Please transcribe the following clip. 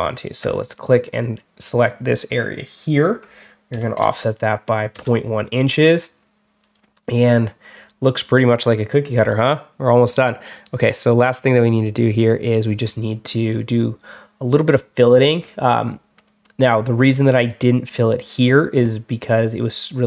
onto. So let's click and select this area here. You're going to offset that by 0.1 inches. And looks pretty much like a cookie cutter, huh? We're almost done. Okay, so last thing that we need to do here is we just need to do a little bit of filleting. Now, the reason that I didn't fillet here is because it was really